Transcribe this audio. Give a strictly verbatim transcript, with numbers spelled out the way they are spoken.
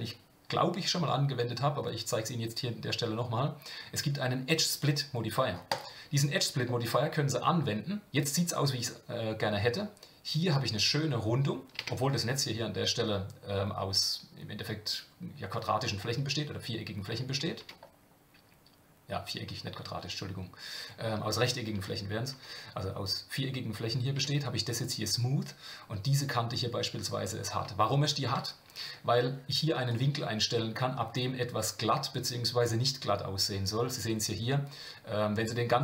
ich glaube ich schon mal angewendet habe, aber ich zeige es Ihnen jetzt hier an der Stelle nochmal. Es gibt einen Edge Split Modifier. Diesen Edge Split Modifier können Sie anwenden. Jetzt sieht es aus, wie ich es äh, gerne hätte. Hier habe ich eine schöne Rundung, obwohl das Netz hier, hier an der Stelle ähm, aus im Endeffekt ja, quadratischen Flächen besteht oder viereckigen Flächen besteht. Ja, viereckig, nicht quadratisch, Entschuldigung. Ähm, aus rechteckigen Flächen wären es. Also aus viereckigen Flächen hier besteht, habe ich das jetzt hier smooth und diese Kante hier beispielsweise ist hart. Warum ist die hart? Weil ich hier einen Winkel einstellen kann, ab dem etwas glatt bzw. nicht glatt aussehen soll. Sie sehen es hier hier. Ähm, wenn Sie den ganz